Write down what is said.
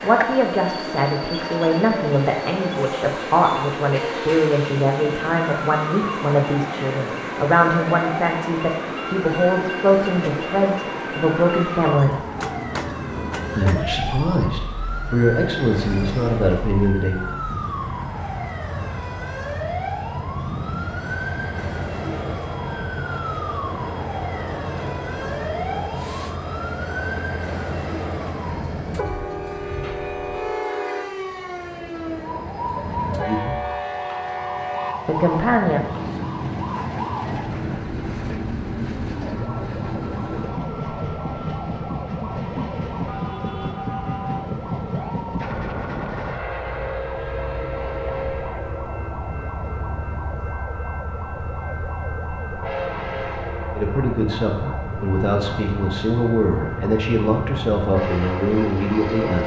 What we have just said takes away nothing of the anguish of heart which one experiences every time that one meets one of these children, around whom one fancies that he beholds floating the threads of a broken family. I am much surprised, for your Excellency was not of that opinion the day. The companion. A pretty good supper, but without speaking a single word, and that she had locked herself up in her room immediately after.